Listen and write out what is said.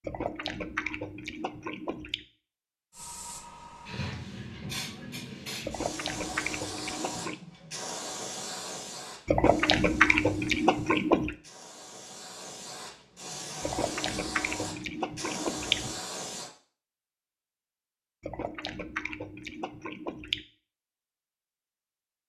(no speech)